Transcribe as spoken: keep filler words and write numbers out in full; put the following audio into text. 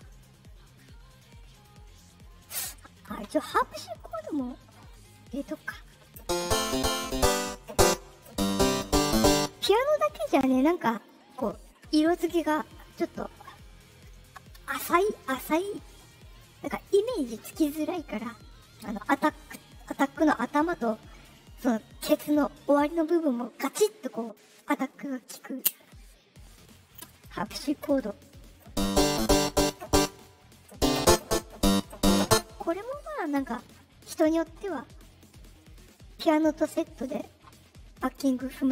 はい、ちょ、ハープシーコードも入れとくか。ピアノだけじゃね、なんか、こう、色付けが、ちょっと、浅い、浅い、なんか、イメージつきづらいから、あの、アタック、アタックの頭と、その、ケツの終わりの部分もガチッとこう、アタックが効く、ハープシーコード。これもまあ、なんか、人によっては、ピアノとセットで、バッキング踏む